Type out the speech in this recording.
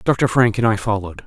Dr. Frank and I followed.